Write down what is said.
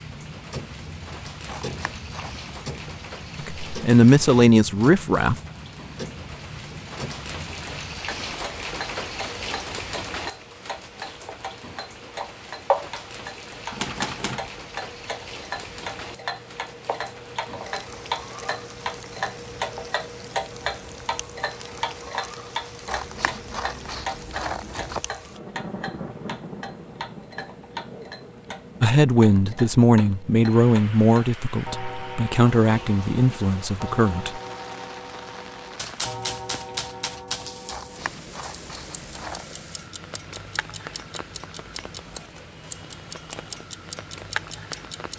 And the miscellaneous riffraff A headwind this morning made rowing more difficult by counteracting the influence of the current.